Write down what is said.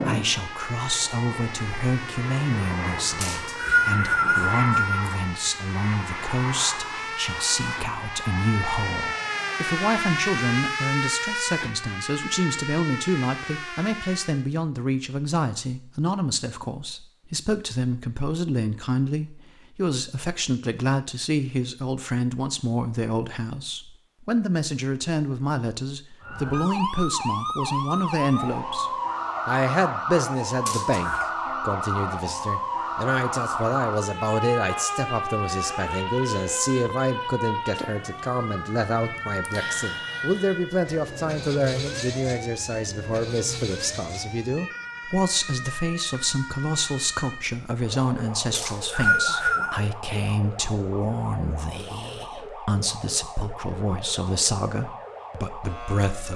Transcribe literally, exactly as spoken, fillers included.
I shall cross over to Herculaneum this day, and wandering thence along the coast, shall seek out a new home. If the wife and children are in distressed circumstances, which seems to be only too likely, I may place them beyond the reach of anxiety, anonymously of course. He spoke to them composedly and kindly. He was affectionately glad to see his old friend once more in their old house. When the messenger returned with my letters, the Boulogne postmark was on one of their envelopes. I had business at the bank, continued the visitor, and I thought while I was about it I'd step up to Missus Pettingill's and see if I couldn't get her to come and let out my Brexit. Will there be plenty of time to learn the new exercise before Miss Phillips comes, if you do? Was as the face of some colossal sculpture of his own ancestral sphinx. I came to warn thee, answered the sepulchral voice of the saga. But the breath